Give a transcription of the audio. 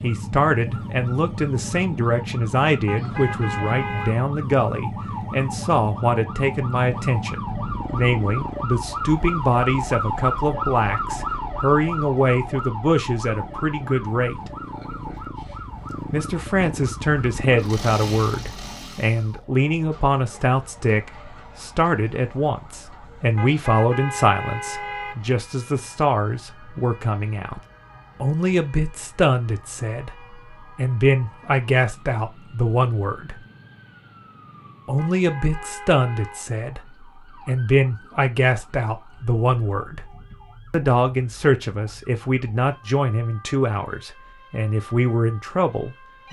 He started and looked in the same direction as I did, which was right down the gully, and saw what had taken my attention, namely, the stooping bodies of a couple of blacks hurrying away through the bushes at a pretty good rate. Mr. Francis turned his head without a word, and, leaning upon a stout stick, started at once, and we followed in silence, just as the stars were coming out. "Only a bit stunned," it said, and then I gasped out the one word. "Only a bit stunned," it said, and then I gasped out the one word. The dog in search of us if we did not join him in 2 hours, and if we were in trouble,